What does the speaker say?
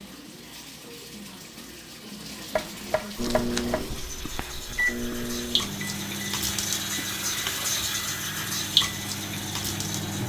(no speech)